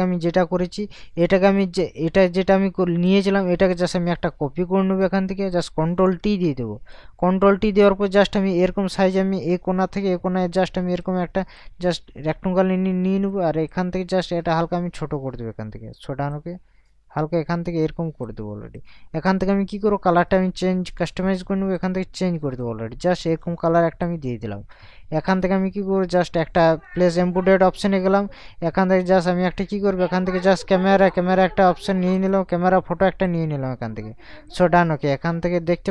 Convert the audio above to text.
আমি যেটা করেছি এটাকে আমি এটা যেটা আমি নিয়েছিলাম এটাকে জাস্ট আমি একটা কপি করে নেব এখান থেকে জাস্ট কন্ট্রোল টি দিয়ে দেবো কন্ট্রোল টি দেওয়ার পর জাস্ট আমি এরকম সাইজ আমি এই কোণা থেকে এই কোণায় জাস্ট আমি এরকম একটা জাস্ট রেক্ট্যাঙ্গল নিয়ে নেব আর এখান থেকে জাস্ট এটা হালকা আমি ছোট করে দেবো এখান থেকে ছোটানোকে হালকা এখান থেকে এরকম করে দেবো অলরেডি এখান থেকে আমি কি করব কালারটা আমি চেঞ্জ কাস্টমাইজ করে নেব এখান থেকে চেঞ্জ করে দেবো অলরেডি জাস্ট এরকম কালার একটা আমি দিয়ে দিলাম এখান থেকে আমি কি করব জাস্ট একটা প্লেস এমবেডেড অপশনে গেলাম এখান থেকে জাস্ট আমি একটা কি করব এখান থেকে জাস্ট ক্যামেরা একটা অপশন নিয়ে নিলাম ক্যামেরা ফটো একটা নিয়ে নিলাম এখান থেকে ছোটানোকে এখান থেকে দেখতে